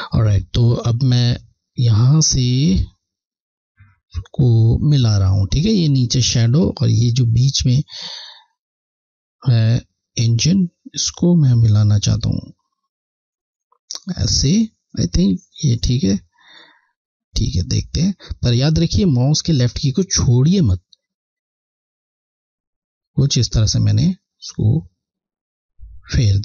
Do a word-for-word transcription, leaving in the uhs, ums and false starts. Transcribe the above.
Alright, तो अब मैं यहाँ से को मिला रहा हूँ, ठीक है। ये नीचे शैडो और ये जो बीच में है इंजन, इसको मैं मिलाना चाहता हूँ ऐसे। आई थिंक ये ठीक है, ठीक है, देखते हैं। पर याद रखिए माउस के लेफ्ट की को छोड़िए मत, कुछ इस तरह से मैंने इसको फेर